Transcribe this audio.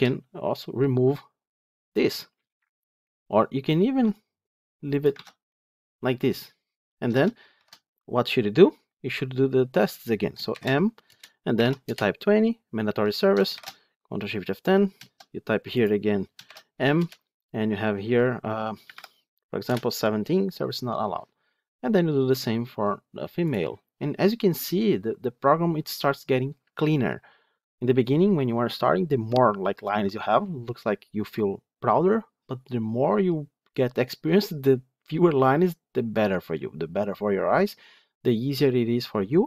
can also remove this, or you can even leave it like this. And then what should you do? You should do the tests again. So M, and then you type 20, mandatory service, Ctrl Shift F10, you type here again M, and you have here, for example, 17, service not allowed. And then you do the same for the female. And as you can see, the program, it starts getting cleaner. In the beginning, when you are starting, the more like lines you have, looks like you feel prouder, but the more you get experience, the fewer lines, the better for you, the better for your eyes, the easier it is for you